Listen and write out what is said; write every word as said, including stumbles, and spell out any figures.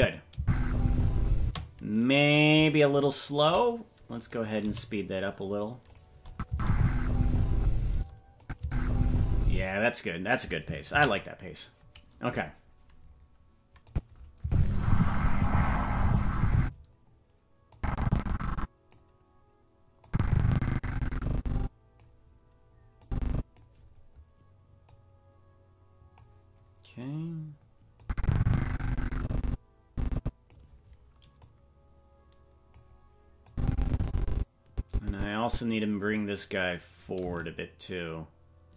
Good. Maybe a little slow. Let's go ahead and speed that up a little. Yeah, that's good. That's a good pace. I like that pace. Okay. Okay. And I also need to bring this guy forward a bit too.